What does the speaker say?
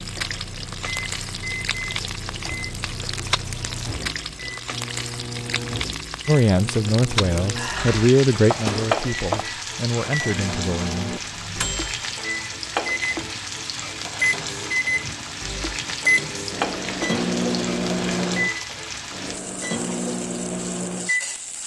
Orients of North Wales had reared a great number of people, and were entered into the land.